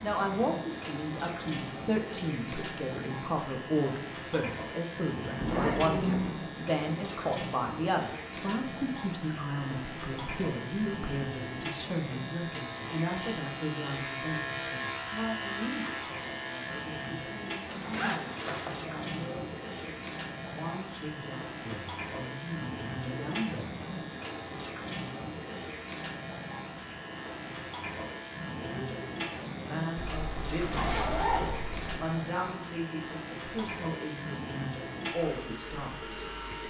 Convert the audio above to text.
Now I want the scenes up to 13 put together in proper order. First as photographed by one of you, then as caught by the other. But he keeps an eye on the people appearing, able to discern results, and after that goes out of the way. One big dark place, and you down there. Man of business. Undoubtedly because the personal interest in all his stars.